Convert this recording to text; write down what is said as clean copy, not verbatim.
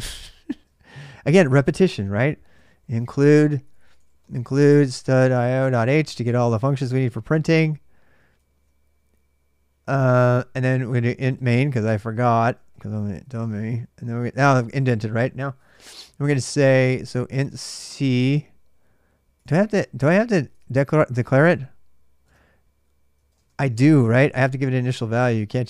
Again, repetition, right? Include stud.io.h to get all the functions we need for printing. And then we're going to int main because I forgot, because I'm a dummy. And then now I've indented right now. We're going to say, so int c. Do I have to declare it? I do, right? I have to give it an initial value. You can't